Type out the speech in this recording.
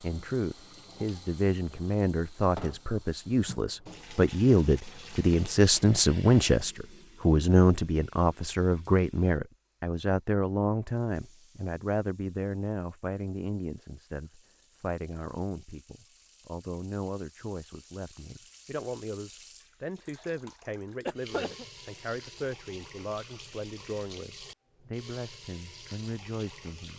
In truth, his division commander thought his purpose useless, but yielded to the insistence of Winchester, who was known to be an officer of great merit. "I was out there a long time, and I'd rather be there now fighting the Indians instead of fighting our own people, although no other choice was left me." "We don't want the others." Then 2 servants came in rich livery and carried the fir tree into a large and splendid drawing room. They blessed him and rejoiced in him,